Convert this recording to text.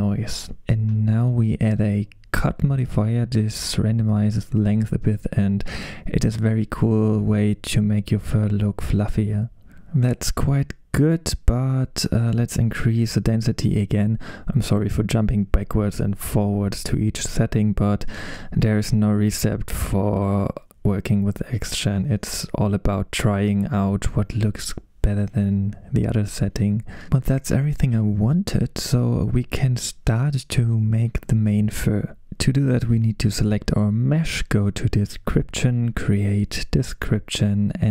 noise. And now we add a cut modifier. This randomizes the length a bit, and it is a very cool way to make your fur look fluffier. That's quite good, but let's increase the density again. I'm sorry for jumping backwards and forwards to each setting, but there is no recipe for working with XGen. It's all about trying out what looks better than the other setting. But that's everything I wanted, so we can start to make the main fur. To do that, we need to select our mesh, go to description, create description, and